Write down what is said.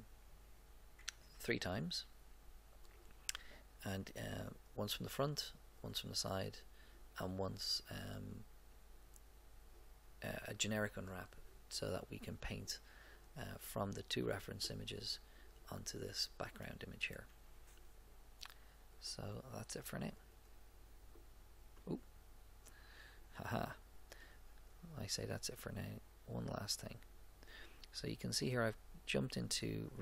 3 times, and once from the front, once from the side, and once a generic unwrap, so that we can paint from the 2 reference images onto this background image here. So that's it for now. Ooh. Haha. I say that's it for now. One last thing. So you can see here I've jumped into